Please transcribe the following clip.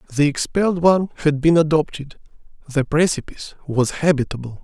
The expelled one had been adopted. The precipice was habitable.